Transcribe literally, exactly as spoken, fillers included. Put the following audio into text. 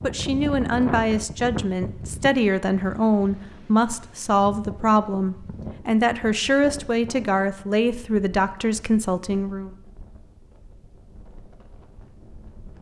but she knew an unbiased judgment, steadier than her own, must solve the problem, and that her surest way to Garth lay through the doctor's consulting room.